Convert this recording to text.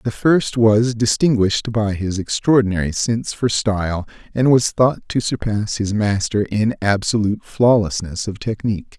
The first was distinguished by his extraordinary sense for style and was thought to surpass his master in absolute flawlessness of technique.